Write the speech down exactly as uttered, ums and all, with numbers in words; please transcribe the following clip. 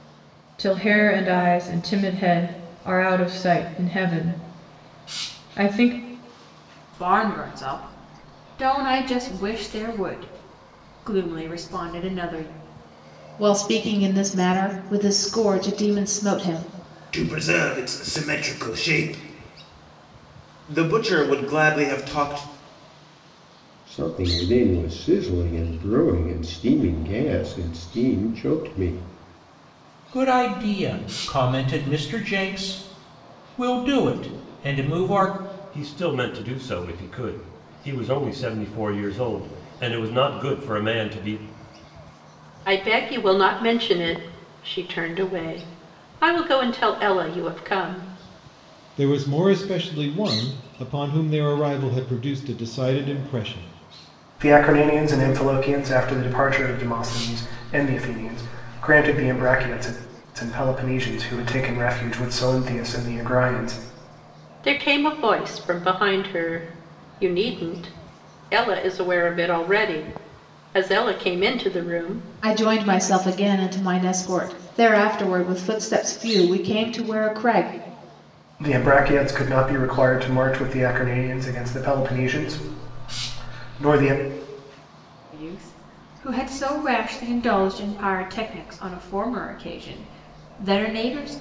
till hair and eyes and timid head are out of sight in heaven. I think barn burns up. Don't I just wish there would, gloomily responded another. While speaking in this manner, with his scourge a demon smote him, to preserve its symmetrical shape. The butcher would gladly have talked. Something within was sizzling and brewing, and steaming gas and steam choked me. Good idea, commented Mister Jenks. We'll do it, and to move our... He still meant to do so if he could. He was only seventy-four years old, and it was not good for a man to be... I beg you will not mention it. She turned away. I will go and tell Ella you have come. There was more especially one upon whom their arrival had produced a decided impression. The Acarnanians and Amphilochians, after the departure of Demosthenes and the Athenians, granted the Ambraciots and Peloponnesians who had taken refuge with Salynthius and the Agrians. There came a voice from behind her. You needn't. Ella is aware of it already. As Ella came into the room, I joined myself again into mine escort. Thereafterward, with footsteps few, we came to where a crag. The Ambraciots could not be required to march with the Acarnanians against the Peloponnesians, nor the youth, who had so rashly indulged in pyrotechnics on a former occasion, that her neighbors